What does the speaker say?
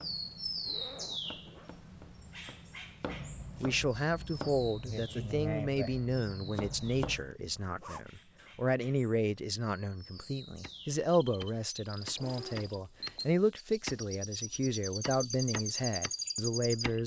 We shall have to hold that the thing may be known when its nature is not known, or at any rate is not known completely. His elbow rested on a small table, and he looked fixedly at his accuser without bending his head. The laborers